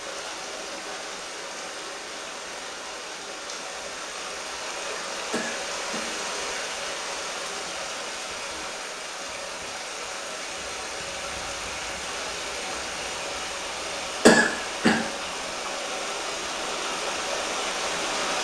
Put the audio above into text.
(no speech)